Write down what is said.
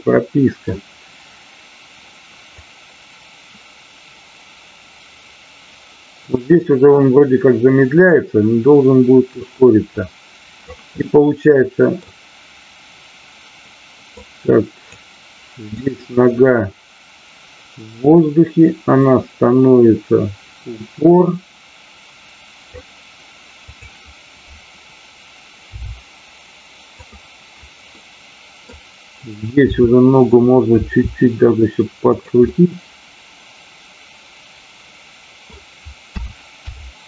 Прописка. Вот здесь уже он вроде как замедляется, но должен будет ускориться. И получается, так, здесь нога в воздухе, она становится упор. Здесь уже ногу можно чуть-чуть даже еще подкрутить.